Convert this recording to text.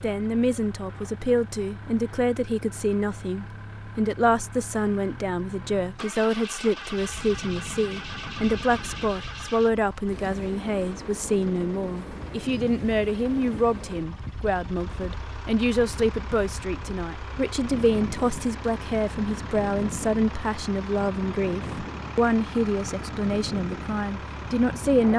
Then the mizentop was appealed to, and declared that he could see nothing, and at last the sun went down with a jerk as though it had slipped through a slit in the sea, and a black spot, swallowed up in the gathering haze, was seen no more. "If you didn't murder him, you robbed him," growled Mogford, "and you shall sleep at Bow Street tonight." Richard Devine tossed his black hair from his brow in sudden passion of love and grief. One hideous explanation of the crime did not see another.